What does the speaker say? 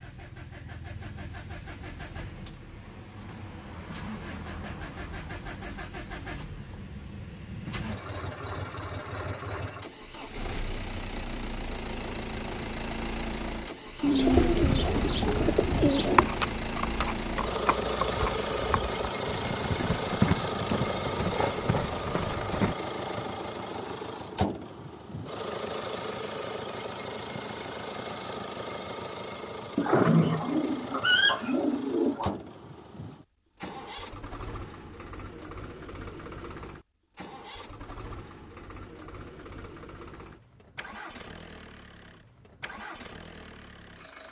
(no speech)